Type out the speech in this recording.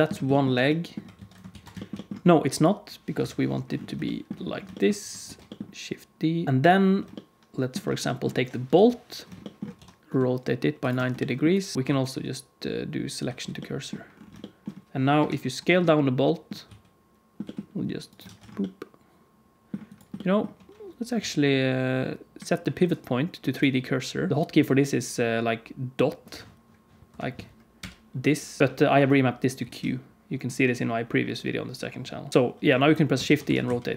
That's one leg. No, it's not, because we want it to be like this. Shift D. And then let's, for example, take the bolt, rotate it by 90 degrees. We can also just do selection to cursor. And now if you scale down the bolt, we'll just boop. You know, let's actually set the pivot point to 3D cursor. The hotkey for this is like dot, like this, but I have remapped this to Q. You can see this in my previous video on the second channel. So yeah, now you can press Shift D and rotate.